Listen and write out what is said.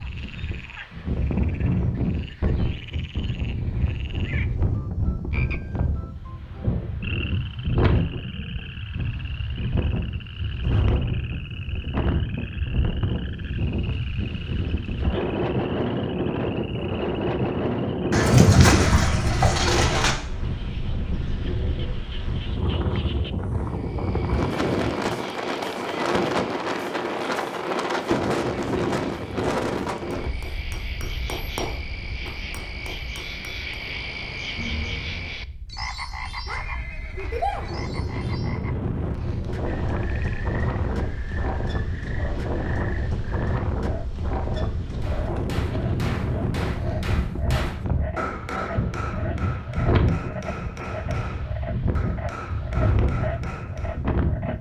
(no speech)